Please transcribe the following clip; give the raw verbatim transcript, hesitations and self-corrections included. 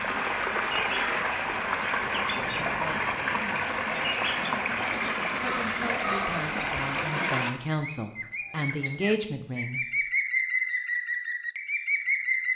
From the council and the engagement ring